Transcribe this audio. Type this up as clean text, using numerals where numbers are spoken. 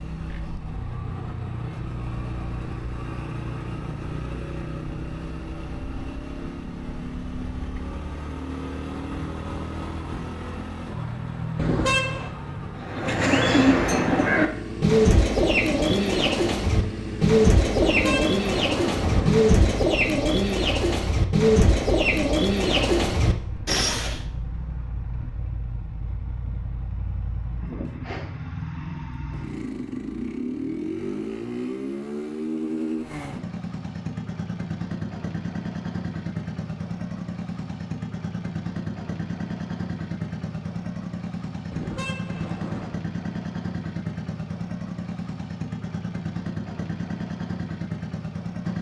(no speech)